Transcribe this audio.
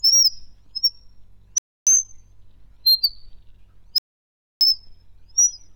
(no speech)